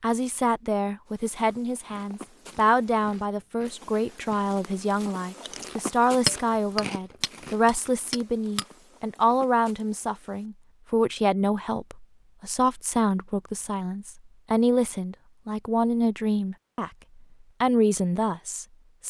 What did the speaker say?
As he sat there, with his head in his hands, bowed down by the first great trial of his young life, the starless sky overhead, the restless sea beneath, and all around him suffering, for which he had no help, a soft sound broke the silence, and he listened, like one in a dream, back, and reasoned thus.